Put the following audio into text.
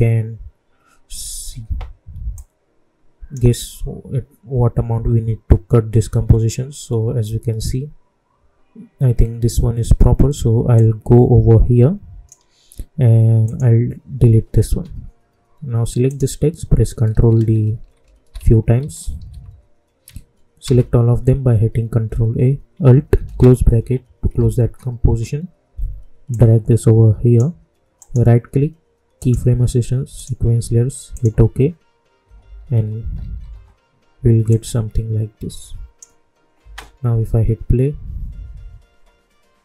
can see, guess what amount we need to cut this composition. So as you can see, I think this one is proper, so I'll go over here and I'll delete this one. Now select this text, press Ctrl D few times, select all of them by hitting Ctrl A, Alt, close bracket to close that composition. Drag this over here, right click, keyframe assistance, sequence layers, hit OK, and we'll get something like this. Now if I hit play,